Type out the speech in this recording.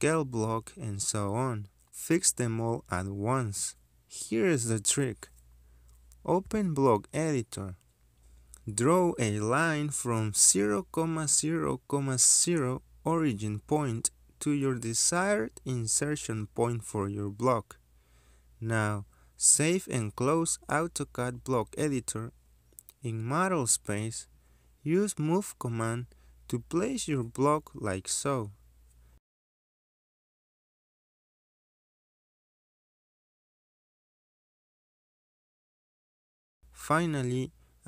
scale block, and so on. Fix them all at once. Here is the trick. Open Block Editor. Draw a line from 0,0,0 origin point to your desired insertion point for your block. Now, save and close AutoCAD Block Editor. In Model Space, use Move command to place your block like so. Finally,